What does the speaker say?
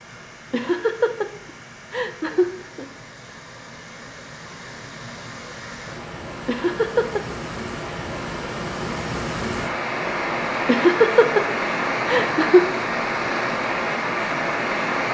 (no speech)